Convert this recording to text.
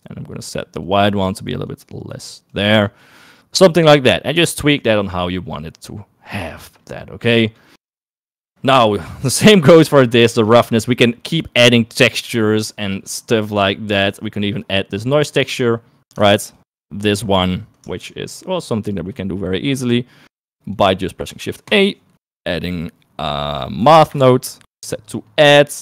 And I'm going to set the white one to be a little bit less there. Something like that. And just tweak that on how you want it to have that, okay? Now, the same goes for this, the roughness. We can keep adding textures and stuff like that. We can even add this noise texture, right? This one, which is well something that we can do very easily by just pressing Shift A, adding a math node, set to add,